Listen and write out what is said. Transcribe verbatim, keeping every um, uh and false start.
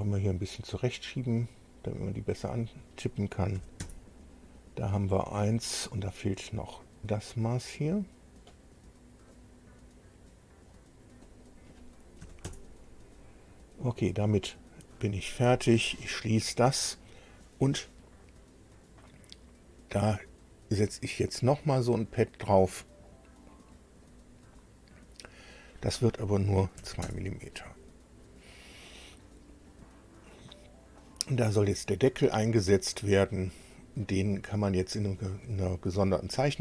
Können wir hier ein bisschen zurechtschieben, damit man die besser antippen kann. Da haben wir eins und da fehlt noch das Maß hier. Okay, damit bin ich fertig. Ich schließe das und da setze ich jetzt noch mal so ein Pad drauf. Das wird aber nur zwei Millimeter. Da soll jetzt der Deckel eingesetzt werden. Den kann man jetzt in einer gesonderten Zeichnung